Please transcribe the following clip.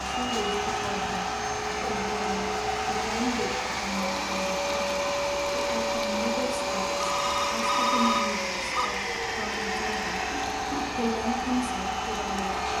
He lent himself to the march.